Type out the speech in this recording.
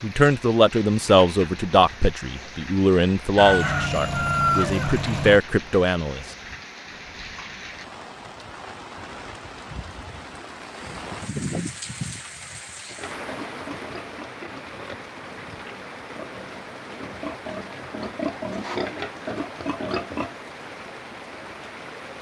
He turns the letter themselves over to Doc Petrie, the Ulleran philology shark, who is a pretty fair cryptoanalyst.